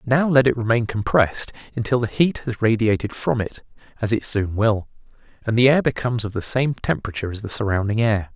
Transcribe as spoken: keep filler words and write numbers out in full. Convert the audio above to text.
Now let it remain compressed until the heat has radiated from it, as it soon will, and the air becomes of the same temperature as the surrounding air.